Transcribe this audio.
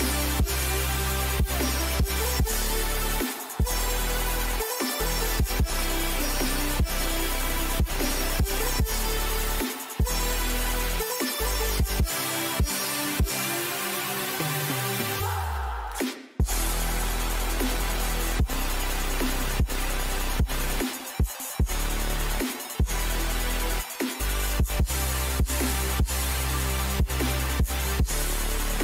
(no speech)